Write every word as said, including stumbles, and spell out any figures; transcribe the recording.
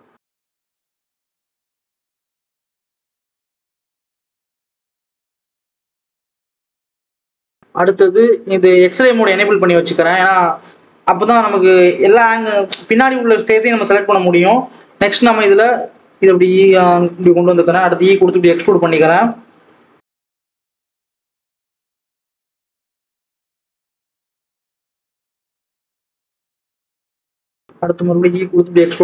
அடுத்தது இது x ray mode enable பண்ணி வச்சுக்கிறேன். ஏன்னா அப்போ தான் நமக்கு எல்லா ஆங்கிள் பின்னாடி உள்ள ஃபேஸையும் நம்ம செலக்ட் பண்ண முடியும். நெக்ஸ்ட் நம்ம இதில் இது அப்படி இப்படி கொண்டு வந்துக்கிறேன். அடுத்து ஈ கொடுத்து இப்படி எக்ஸ்ட்ரூட் பண்ணிக்கிறேன். அடுத்து மறுபடியும் ஈ கொடுத்து இப்படி எக்ஸ்ட்ரூட்